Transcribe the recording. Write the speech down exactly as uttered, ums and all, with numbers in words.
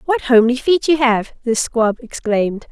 "What homely feet you have!" the squab exclaimed.